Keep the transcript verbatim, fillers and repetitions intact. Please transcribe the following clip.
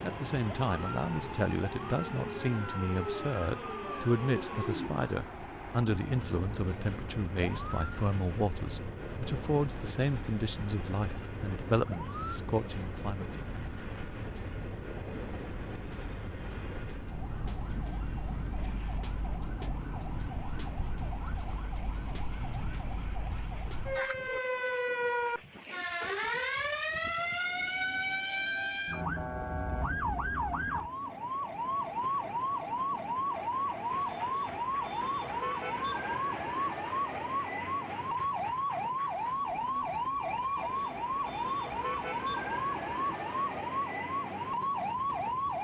At the same time, allow me to tell you that it does not seem to me absurd to admit that a spider, under the influence of a temperature raised by thermal waters, which affords the same conditions of life and development as the scorching climates of